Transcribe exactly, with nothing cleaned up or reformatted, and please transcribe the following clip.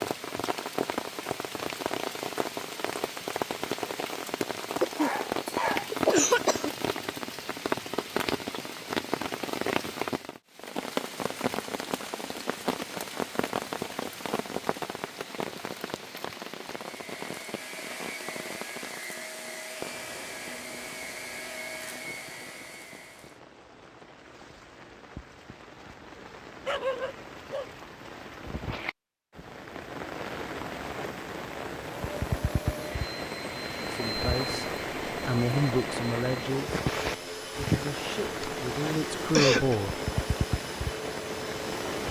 And the hymn books on the ledges, which is a ship with all its crew aboard.